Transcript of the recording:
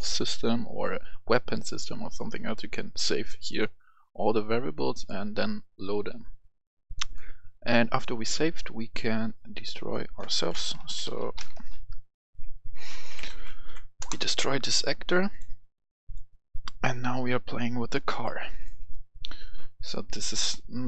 system or a weapon system or something else, you can save here all the variables and then load them. And after we saved, we can destroy ourselves. So we destroy this actor, and now we are playing with the car. So this is